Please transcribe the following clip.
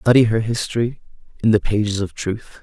Study her history in the pages of truth.